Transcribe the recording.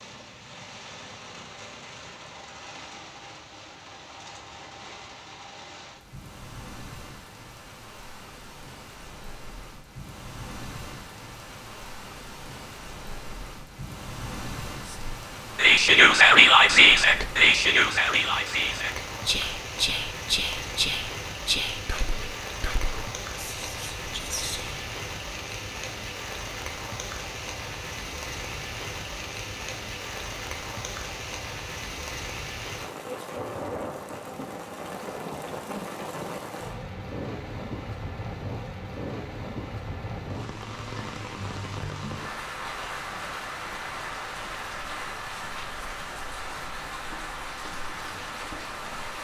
They should use any live music. They should use any live music. J.